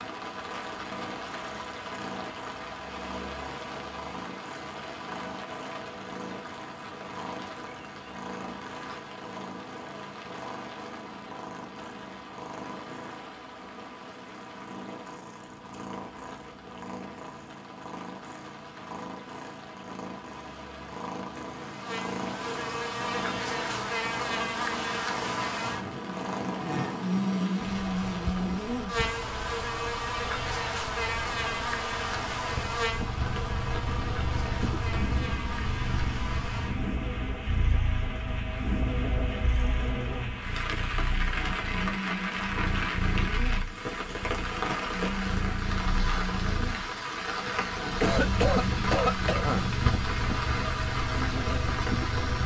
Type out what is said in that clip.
(no speech)